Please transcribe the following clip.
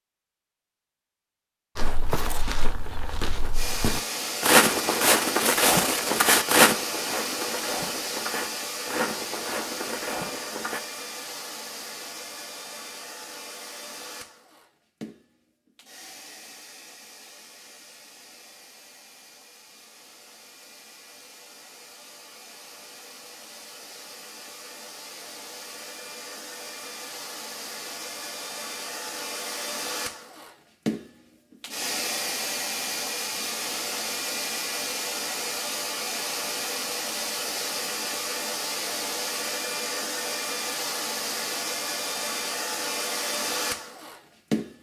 (no speech)